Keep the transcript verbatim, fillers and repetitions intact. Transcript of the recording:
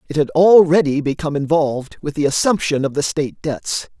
It had already become involved with the assumption of the state debts.